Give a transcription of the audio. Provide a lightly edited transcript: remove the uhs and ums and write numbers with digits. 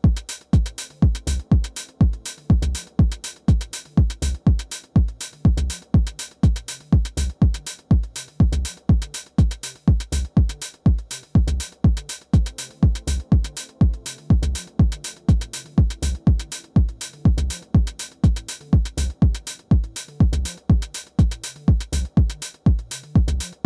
(no speech)